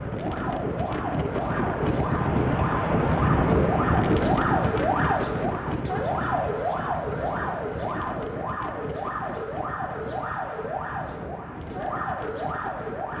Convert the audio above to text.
(no speech)